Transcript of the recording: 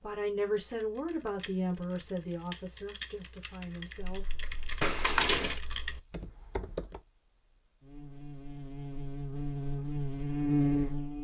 "But I never said a word about the Emperor," said the officer, justifying himself.